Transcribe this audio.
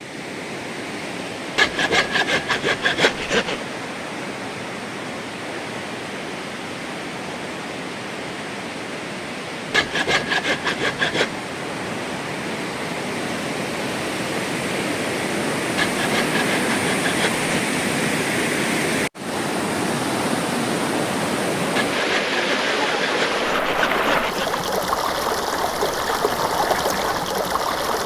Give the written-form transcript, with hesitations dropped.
(no speech)